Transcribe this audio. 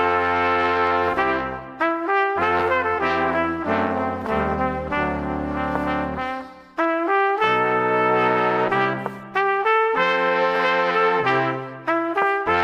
(no speech)